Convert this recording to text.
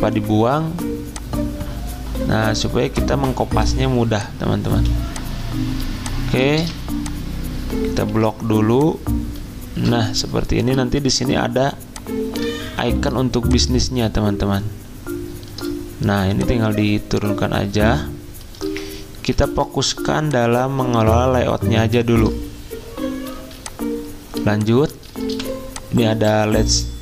dibuang. Nah, supaya kita mengkopasnya mudah, teman-teman. Oke, kita blok dulu. Nah, seperti ini. Nanti di sini ada icon untuk bisnisnya, teman-teman. Nah, ini tinggal diturunkan aja. Kita fokuskan dalam mengelola layoutnya aja dulu. Lanjut. Ini ada let's